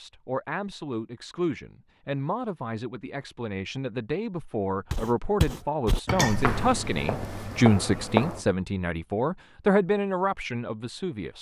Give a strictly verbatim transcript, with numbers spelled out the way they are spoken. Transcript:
collapsed or absolute exclusion, and modifies it with the explanation that the day before a reported fall of stones in Tuscany, June sixteenth, seventeen ninety-four, there had been an eruption of Vesuvius.